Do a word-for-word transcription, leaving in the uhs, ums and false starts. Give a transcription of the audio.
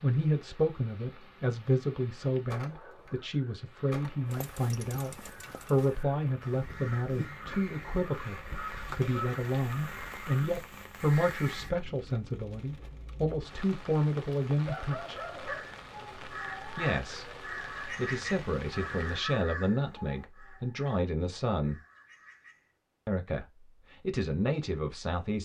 when he had spoken of it as visibly so bad that she was afraid he might find it out, her reply had left the matter too equivocal to be let alone, and yet for Marcher's special sensibility almost too formidable again to touch. Yes, it is separated from the shell of the nutmeg and dried in the sun. America. It is a native of southeast